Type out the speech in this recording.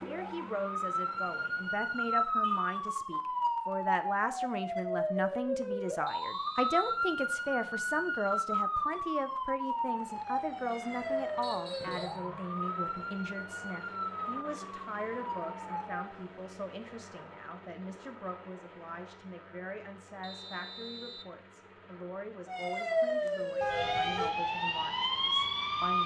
Here he rose as if going, and Beth made up her mind to speak, for that last arrangement left nothing to be desired. I don't think it's fair for some girls to have plenty of pretty things and other girls nothing at all, added little Amy with an injured sniff. He was tired of books and found people so interesting now that Mr. Brooke was obliged to make very unsatisfactory reports. The lorry was always clean to the way running over to the marsh.